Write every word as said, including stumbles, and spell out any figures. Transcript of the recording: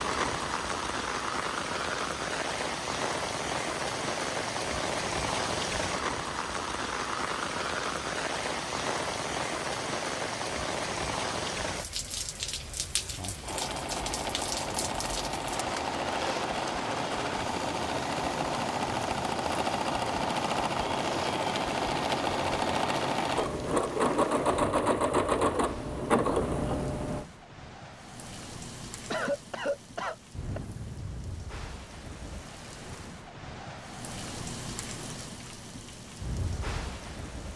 (no speech)